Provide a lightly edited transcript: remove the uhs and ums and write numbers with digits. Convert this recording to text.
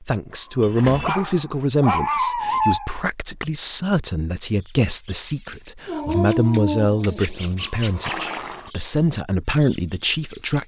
Thanks to a remarkable physical resemblance, he was practically certain that he had guessed the secret of Mademoiselle Le Breton's parentage. The centre and apparently the chief attraction